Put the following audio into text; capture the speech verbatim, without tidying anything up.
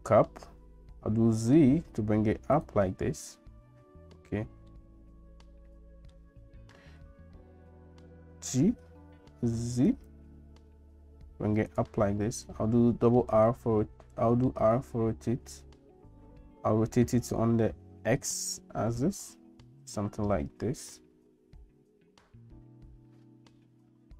cup. I'll do Z to bring it up like this. Okay. G, Z, bring it up like this. I'll do double R for, I'll do R for rotate. I'll rotate it on the X axis, something like this.